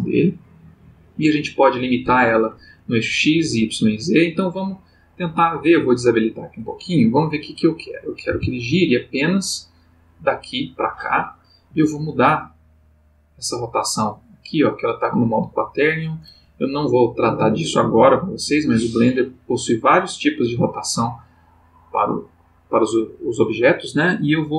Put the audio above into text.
dele. E a gente pode limitar ela no eixo X, Y e Z. Então vamos tentar ver, eu vou desabilitar aqui um pouquinho, vamos ver o que eu quero. Eu quero que ele gire apenas daqui para cá. E eu vou mudar essa rotação aqui, ó, que ela está no modo Quaternion. Eu não vou tratar disso agora com vocês, mas o Blender possui vários tipos de rotação para os objetos, né? E eu vou